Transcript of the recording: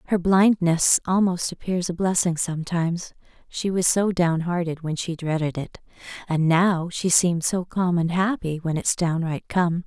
Her blindness almost appears a blessing sometimes. She was so downhearted when she dreaded it, and now she seemed so calm and happy when its downright come.